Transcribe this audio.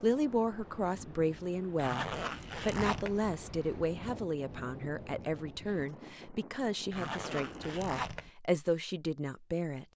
Lily bore her cross bravely and well, but not the less did it weigh heavily upon her at every turn because she had the strength to walk as though she did not bear it.